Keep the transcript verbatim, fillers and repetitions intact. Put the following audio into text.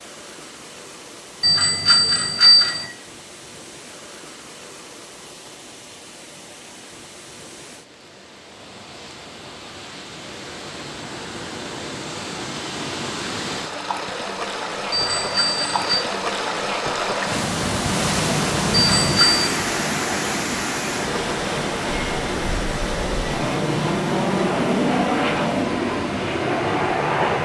(no speech)